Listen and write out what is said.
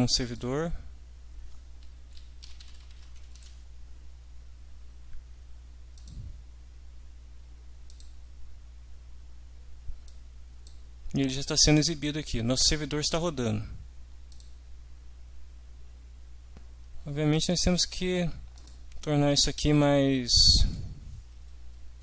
um servidor. E ele já está sendo exibido aqui. Nosso servidor está rodando. Obviamente nós temos que tornar isso aqui mais